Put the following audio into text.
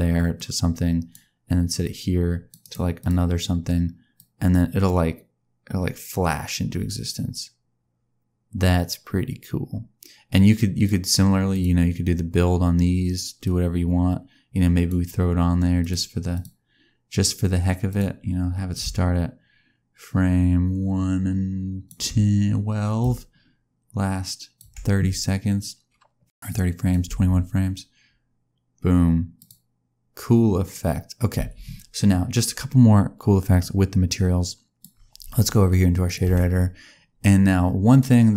there to something, and then set it here to like another something, and then it'll like flash into existence. That's pretty cool. And you could similarly, you could do the build on these, do whatever you want. Maybe we throw it on there just for the heck of it. Have it start at frame 1 and 12, last 30 seconds or 30 frames, 21 frames. Boom. Cool effect. Okay, so now just a couple more cool effects with the materials. Let's go over here into our shader editor. And now one thing